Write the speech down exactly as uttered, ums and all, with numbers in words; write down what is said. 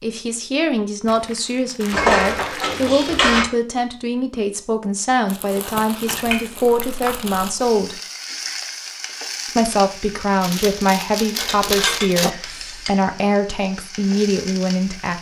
If his hearing is not too seriously impaired, he will begin to attempt to imitate spoken sound by the time he is twenty-four to thirty months old. Myself be crowned with my heavy copper sphere, and our air tanks immediately went into action.